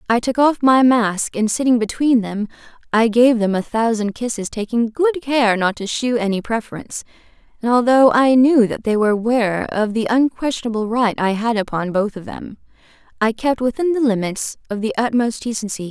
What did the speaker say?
I took off my mask, and sitting between them, I gave them 1,000 kisses, taking good care not to shew any preference. And although I knew that they were aware of the unquestionable right I had upon both of them, I kept within the limits of the utmost decency,